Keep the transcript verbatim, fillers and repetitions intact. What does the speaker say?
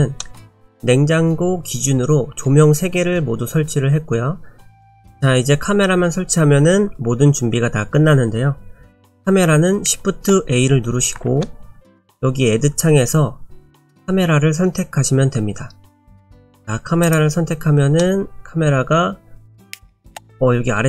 냉장고 기준으로 조명 세 개를 모두 설치를 했고요. 자, 이제 카메라만 설치하면은 모든 준비가 다 끝나는데요. 카메라는 쉬프트 에이를 누르시고 여기 애드 창에서 카메라를 선택하시면 됩니다. 자, 카메라를 선택하면은 카메라가 어 여기 아래